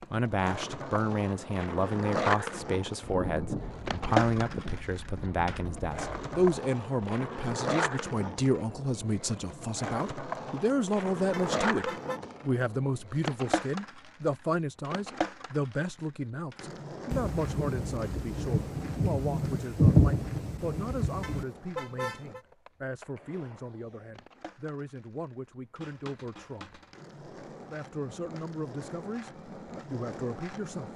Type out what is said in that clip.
Unabashed, Byrne ran his hand lovingly across the spacious foreheads, and piling up the pictures, put them back in his desk. Those enharmonic passages which my dear uncle has made such a fuss about, there is not all that much to it. We have the most beautiful skin, the finest eyes, the best-looking mouths. Not much heart inside, to be sure. A walk which is not light, but not as awkward as people maintain. As for feelings, on the other hand, there isn't one which we couldn't overtrump. After a certain number of discoveries, you have to repeat yourself.